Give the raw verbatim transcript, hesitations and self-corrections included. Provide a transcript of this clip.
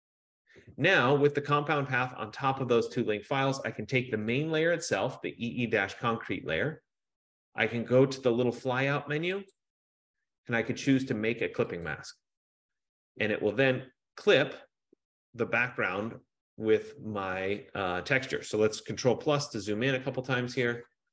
Now, with the compound path on top of those two link files, I can take the main layer itself, the E E-concrete layer. I can go to the little flyout menu, and I could choose to make a clipping mask. And it will then clip the background with my uh, texture. So let's control plus to zoom in a couple times here.